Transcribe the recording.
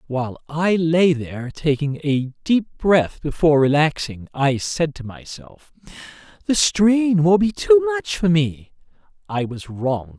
While I lay there taking a deep breath before relaxing, I said to myself, "The strain will be too much for me." I was wrong.